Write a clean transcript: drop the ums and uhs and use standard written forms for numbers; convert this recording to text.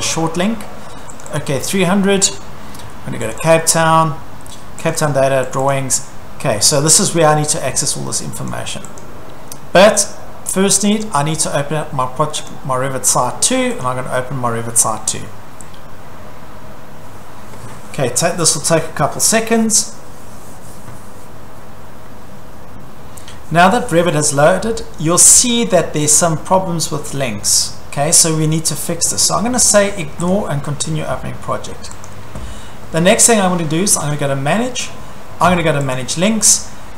short link. Okay, 300. I'm going to go to Cape Town data, drawings. Okay, so this is where I need to access all this information. But first I need to open up my Revit site 2, and I'm going to open my Revit site 2. Okay, this will take a couple seconds. Now that Revit has loaded, you'll see that there's some problems with links. Okay, so we need to fix this. So I'm going to say ignore and continue opening project. The next thing I'm going to do is I'm going to go to manage. I'm going to go to manage links.